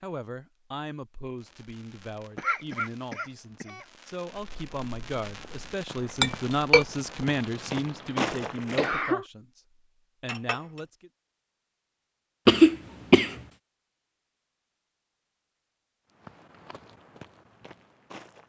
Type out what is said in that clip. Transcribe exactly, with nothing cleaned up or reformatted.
However, I'm opposed to being devoured, even in all decency, so I'll keep on my guard, especially since the Nautilus's commander seems to be taking no precautions. And now, let's get...